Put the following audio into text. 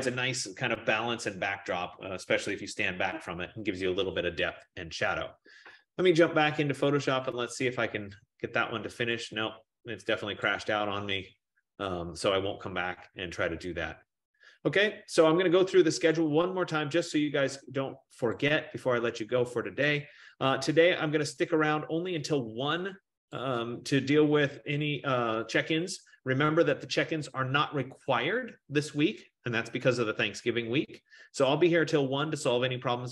a nice kind of balance and backdrop, especially if you stand back from it, and gives you a little bit of depth and shadow. Let me jump back into Photoshop and let's see if I can get that one to finish. Nope, it's definitely crashed out on me. So I won't come back and try to do that. Okay, so I'm going to go through the schedule one more time just so you guys don't forget before I let you go for today. Today, I'm going to stick around only until 1 to deal with any check-ins. Remember that the check-ins are not required this week, and that's because of the Thanksgiving week. So I'll be here till 1 to solve any problems